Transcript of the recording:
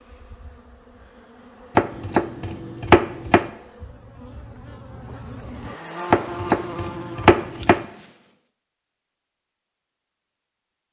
(no speech)